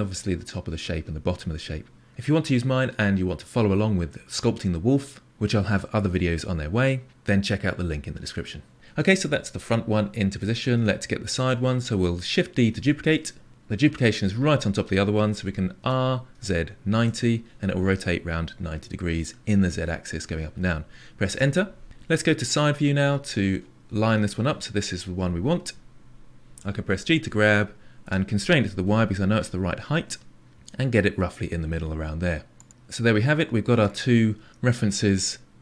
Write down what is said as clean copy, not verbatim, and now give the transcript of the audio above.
obviously the top of the shape and the bottom of the shape. If you want to use mine and you want to follow along with sculpting the wolf, which I'll have other videos on their way, then check out the link in the description. Okay, so that's the front one into position. Let's get the side one. So we'll Shift D to duplicate. The duplication is right on top of the other one, so we can RZ90 and it will rotate around 90 degrees in the Z axis going up and down. Press enter. Let's go to side view now to line this one up, so this is the one we want. I can press G to grab and constrain it to the Y because I know it's the right height and get it roughly in the middle around there. So there we have it, we've got our two references